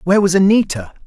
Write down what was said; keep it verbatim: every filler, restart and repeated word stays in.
Where was Anita?